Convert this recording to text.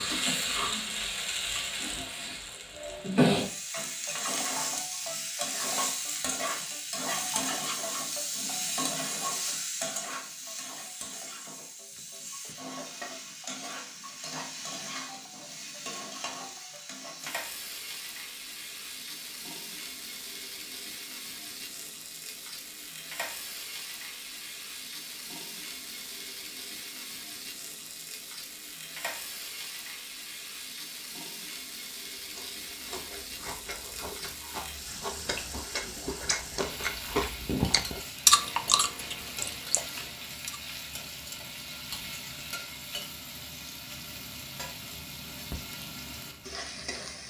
(no speech)